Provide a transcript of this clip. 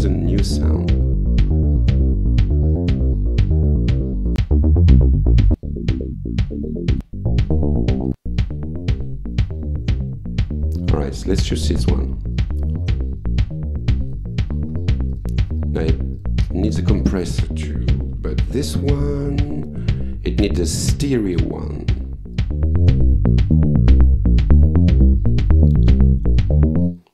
a new sound. Alright, so let's choose this one. Now it needs a compressor too, but this one, it needs a stereo one.